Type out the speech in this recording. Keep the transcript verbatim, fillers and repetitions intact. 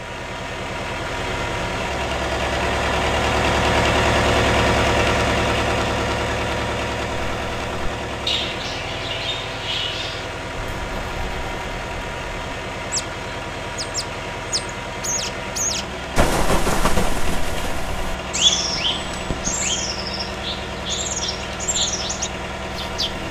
(no speech)